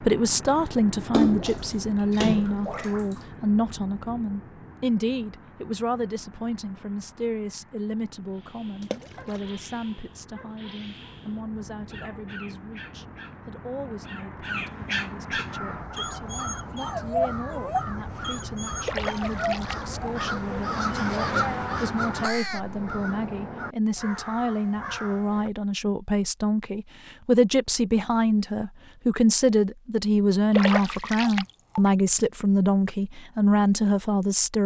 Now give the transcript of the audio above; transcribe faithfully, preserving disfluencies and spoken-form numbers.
but it was startling to find the gypsies in a lane after all, and not on a common. Indeed, it was rather disappointing for a mysterious, illimitable common, where there were sandpits to hide in, and one was out of everybody's reach, had always made part of everybody's picture of gypsy life. Not Leonore, in that preternatural and midnight excursion with the Phantom Lover, was more terrified than poor Maggie in this entirely natural ride on a short-paced donkey, with a gypsy behind her who considered that he was earning half a crown. Maggie slipped from the donkey and ran to her father's stirrup